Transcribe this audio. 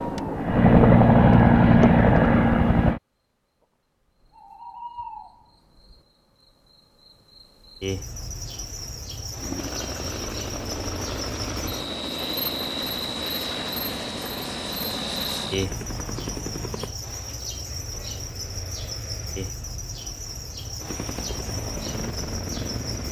(no speech)